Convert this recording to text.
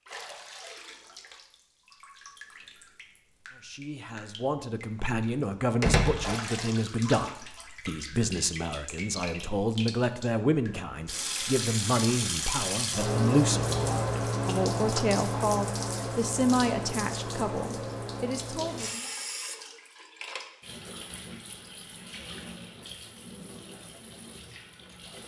She has wanted a companion or a governess butchered, the thing has been done. These business Americans, I am told, neglect their womenkind, give them money and power, let them loose. Or tale called The Semi-Attached Couple. It is told...